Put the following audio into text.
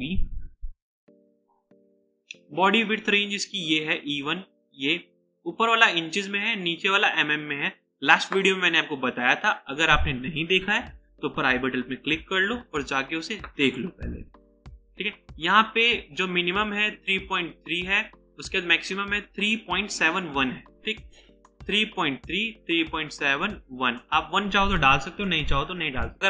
Body width range इसकी ये है E1, ये ऊपर वाला इंचेस में है, नीचे वाला mm में है। लास्ट वीडियो में मैंने आपको बताया था, अगर आपने नहीं देखा है तो ऊपर आई बटन पे क्लिक कर लो और जाके उसे देख लो पहले, ठीक है। यहाँ पे जो मिनिमम है 3.3 है, उसके बाद मैक्सिमम है 3.71 है, ठीक। 3.3, 3.71, आप 1 चाहो तो डाल सकते हो, नहीं चाहो तो नहीं डाल सकते। अगर